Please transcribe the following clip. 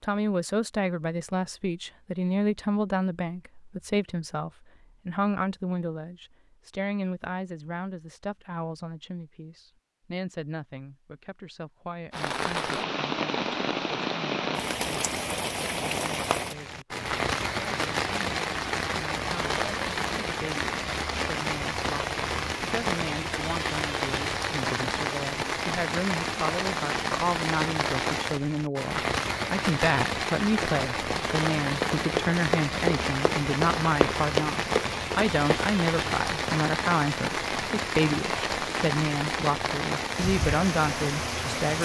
Tommy was so staggered by this last speech that he nearly tumbled down the bank, but saved himself, and hung onto the window ledge, staring in with eyes as round as the stuffed owls on the chimney-piece. Nan said nothing, but kept herself quiet and had room in his fatherly heart for all the naughty and guilty children in the world. "I can bat. Let me play," said Nan, who could turn her hand to anything and did not mind hard knocks. "I don't. I never cry, no matter how I'm hurt. It's babyish," said Nan loftily. Easy but undaunted, she staggered